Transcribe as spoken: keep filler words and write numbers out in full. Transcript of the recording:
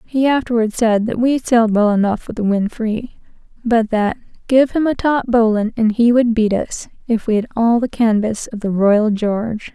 He afterwards said that we sailed well enough with the wind free, but that, give him a taut bowline and he would beat us, if we had all the canvas of the Royal George.